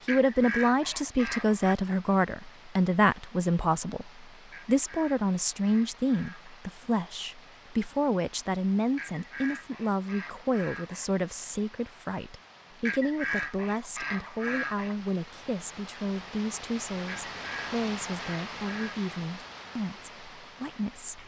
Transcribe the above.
He would have been obliged to speak to Cosette of her garter, and that was impossible. This bordered on a strange theme, the flesh, before which that immense and innocent love recoiled with a sort of sacred fright, beginning with that blessed and holy hour when a kiss betrothed these two souls. Lois was there every evening. Whiteness,